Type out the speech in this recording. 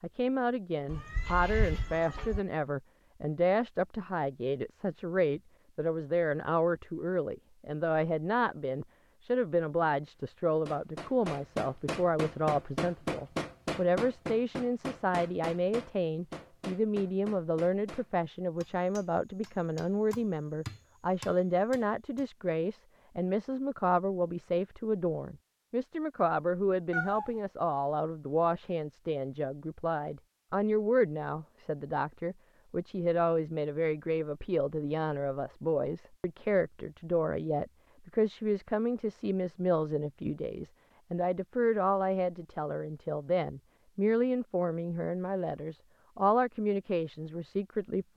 I came out again, hotter and faster than ever, and dashed up to Highgate at such a rate that I was there an hour too early, and though I had not been, should have been obliged to stroll about to cool myself before I was at all presentable. Whatever station in society I may attain, through the medium of the learned profession of which I am about to become an unworthy member, I shall endeavor not to disgrace, and Mrs. Micawber will be safe to adorn. Mr. Micawber, who had been helping us all out of the wash-hand stand jug, replied, "On your word, now," said the doctor, which he had always made a very grave appeal to the honor of us boys, character to Dora yet, because she was coming to see Miss Mills in a few days, and I deferred all I had to tell her until then, merely informing her in my letters. All our communications were secretly